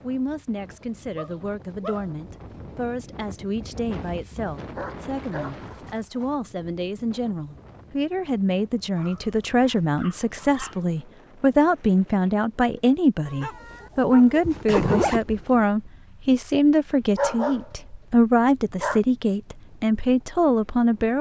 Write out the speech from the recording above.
We must next consider the work of adornment, first, as to each day by itself, secondly, as to all 7 days in general. Peter had made the journey to the Treasure Mountain successfully, without being found out by anybody, but when good food was set before him, he seemed to forget to eat. Arrived at the city gate, and paid toll upon a barrel